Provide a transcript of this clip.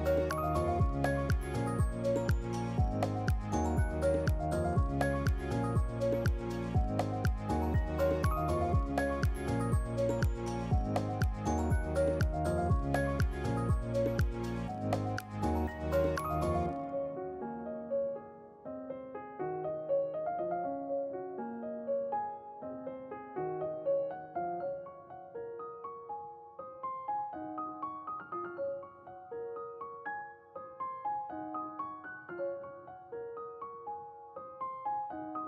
(no speech)